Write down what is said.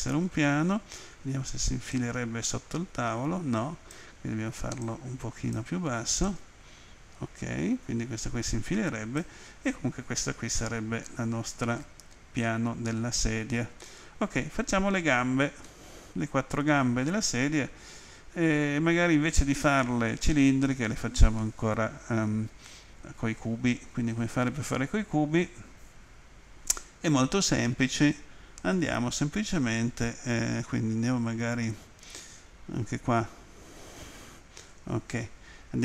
essere un piano. Vediamo se si infilerebbe sotto il tavolo. No, quindi dobbiamo farlo un pochino più basso. Ok, quindi questo qui si infilerebbe e comunque questa qui sarebbe la nostra piano della sedia. Ok, facciamo le gambe, le 4 gambe della sedia, e magari invece di farle cilindriche le facciamo ancora coi cubi. Quindi come fare per fare coi cubi? È molto semplice, andiamo semplicemente, quindi andiamo magari anche qua, ok.